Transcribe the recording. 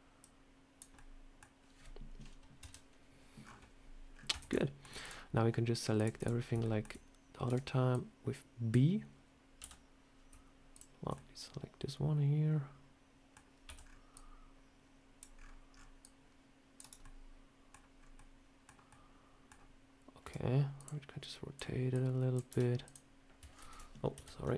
Good. Now we can just select everything like the other time with B. Well, select this one here. Okay, we can just rotate it a little bit. Oh, sorry.